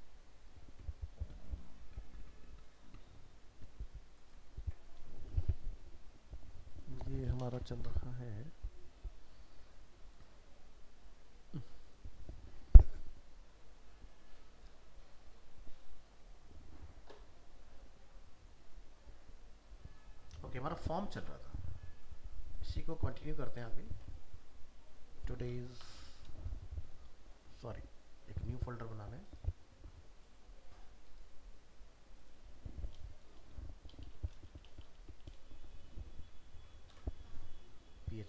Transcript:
ये हमारा चल रहा है ओके, हमारा फॉर्म चल रहा था, इसी को कंटिन्यू करते हैं आगे। एक न्यू फोल्डर बना लें।